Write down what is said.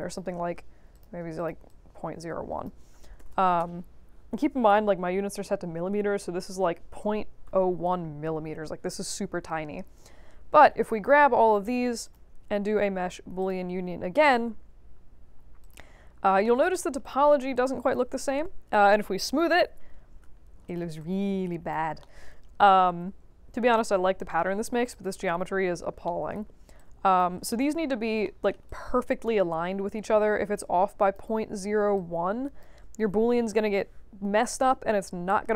or something like, maybe like 0.01. And keep in mind, like, my units are set to millimeters, so this is like 0.01 millimeters. Like, this is super tiny. But if we grab all of these and do a mesh Boolean union again, you'll notice the topology doesn't quite look the same. And if we smooth it, it looks really bad. To be honest, I like the pattern this makes, but this geometry is appalling. So these need to be like perfectly aligned with each other. If it's off by 0.01, your Boolean's gonna get messed up and it's not gonna